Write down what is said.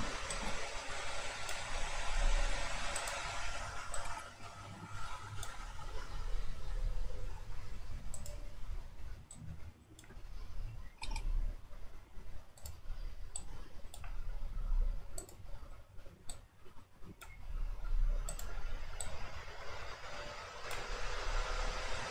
(no speech)